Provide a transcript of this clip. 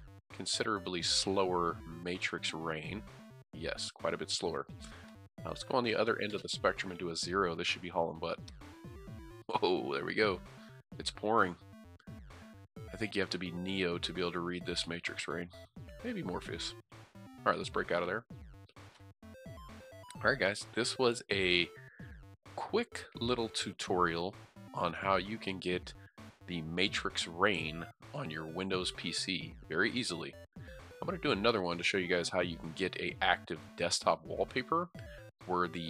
considerably slower matrix rain. Yes, quite a bit slower. Now let's go on the other end of the spectrum and do a 0. This should be hauling butt. Whoa, there we go. It's pouring. I think you have to be Neo to be able to read this matrix rain. Maybe Morpheus. Alright, let's break out of there. Alright guys, this was a quick little tutorial on how you can get the matrix rain on your Windows PC very easily. I'm going to do another one to show you guys how you can get an active desktop wallpaper where the